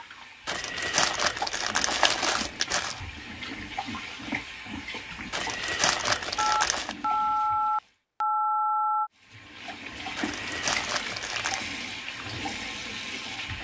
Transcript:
(no speech)